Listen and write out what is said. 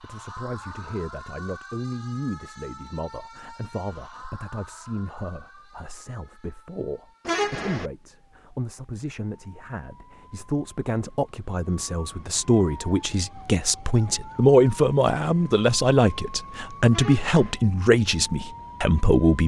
It will surprise you to hear that I not only knew this lady's mother and father, but that I've seen her herself before. At any rate, on the supposition that he had, his thoughts began to occupy themselves with the story to which his guest pointed. The more infirm I am, the less I like it, and to be helped enrages me. Temper will be